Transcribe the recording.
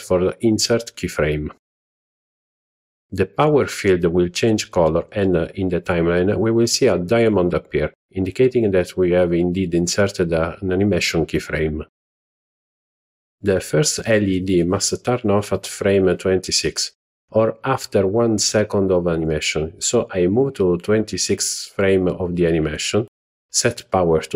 for insert keyframe. The power field will change color, and in the timeline we will see a diamond appear, indicating that we have indeed inserted an animation keyframe. The first LED must turn off at frame 26, or after 1 second of animation, so I move to 26th frame of the animation, set power to